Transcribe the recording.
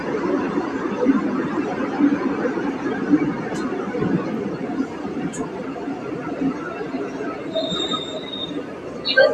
(no speech)